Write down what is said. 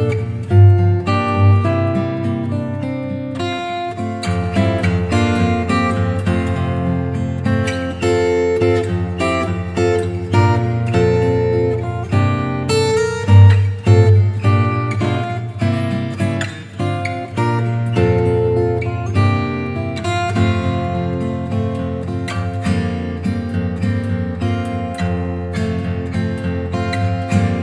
(no speech)